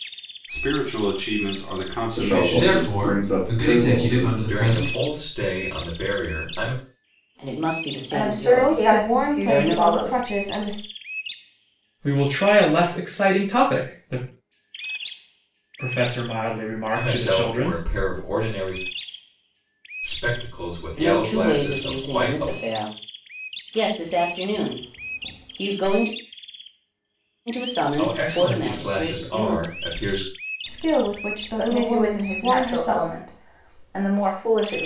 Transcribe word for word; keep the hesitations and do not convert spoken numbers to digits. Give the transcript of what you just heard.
Spiritual achievements are the consummation. Therefore, a good executive under the present whole stay on the barrier. I'm and it must be the same as yours. He had worn pairs of all the crutches and the... We will try a less exciting topic, the professor mildly remarked to the children. Wore a pair of ordinary spectacles with yellow glasses. There are two ways of using this affair. Yes, this afternoon. He's going to... into a summon oh, for the magistrate. Glasses are, appears... skill with which the woman is his natural element, and the more foolish it